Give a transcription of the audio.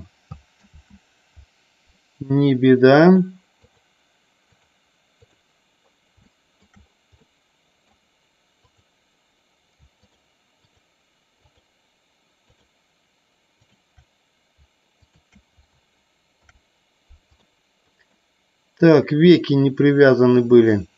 Не беда. Так, веки не привязаны были.